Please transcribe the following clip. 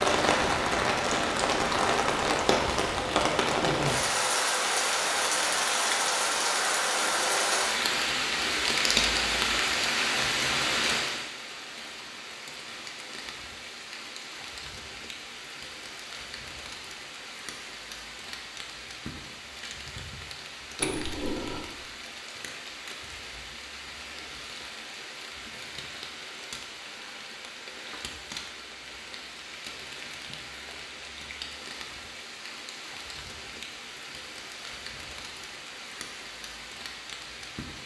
(no speech)